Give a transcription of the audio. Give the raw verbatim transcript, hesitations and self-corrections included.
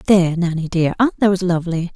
There, Nanny dear, aren't those lovely?